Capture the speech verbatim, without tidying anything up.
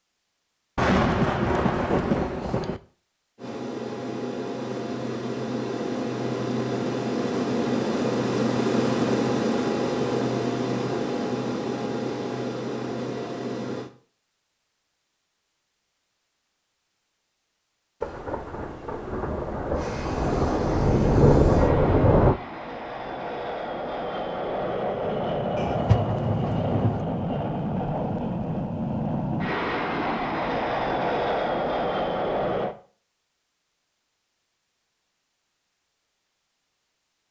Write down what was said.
(no speech)